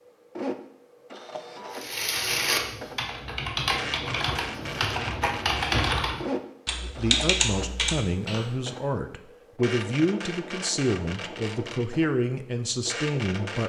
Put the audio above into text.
The utmost cunning of his art, with a view to the concealment of the cohering and sustaining by